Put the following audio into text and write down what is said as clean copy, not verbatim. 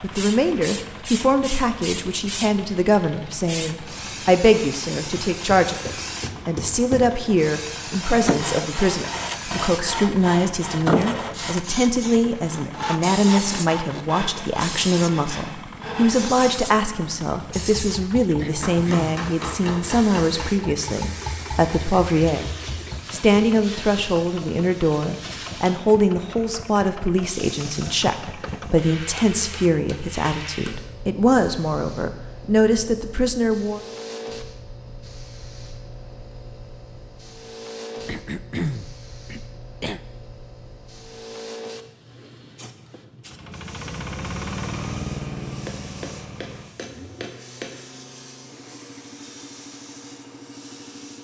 With the remainder, he formed a package which he handed to the governor, saying, "I beg you, sir, to take charge of this, and to seal it up here in presence of the prisoner." Lecoq scrutinized his demeanor as attentively as an anatomist might have watched the action of a muscle. He was obliged to ask himself if this was really the same man he had seen some hours previously at the Poivriere, standing on the threshold of the inner door and holding the whole squad of police agents in check by the intense fury of his attitude. It was, moreover, noticed that the prisoner wore